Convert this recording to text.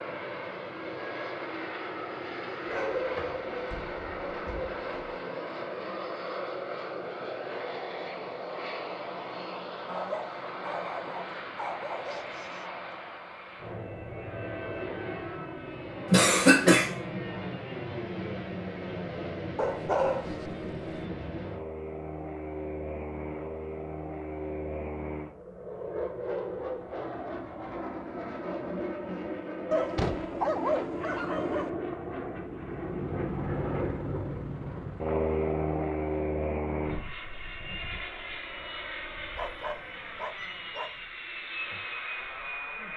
(no speech)